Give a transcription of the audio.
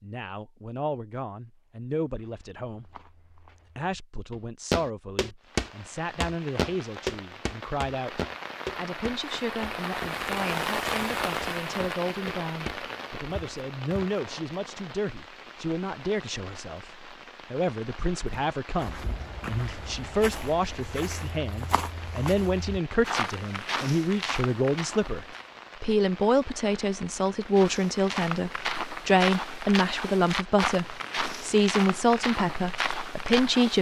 Now, when all were gone, and nobody left at home, Ashputtel went sorrowfully and sat down under the hazel tree and cried out, "Add a pinch of sugar and let them fry in hot ring of butter until a golden brown." But the mother said, No, she is much too dirty. She will not dare to show herself. However, the prince would have her come, and she first washed her face and hands, and then went in and curtsied to him, and he reached for the golden slipper. Peel and boil potatoes in salted water until tender. Drain and mash with a lump of butter. Season with salt and pepper, a pinch each of